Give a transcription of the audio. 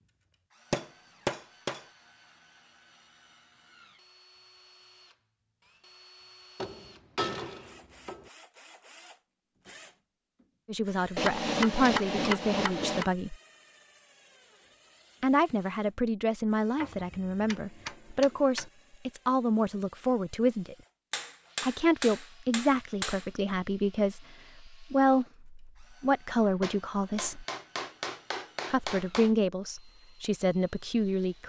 She was out of breath, and partly because they had reached the buggy. And I've never had a pretty dress in my life that I can remember, but of course, it's all the more to look forward to, isn't it? I can't feel exactly perfectly happy because, well, what color would you call this? Cuthbert of Green Gables, she said in a peculiarly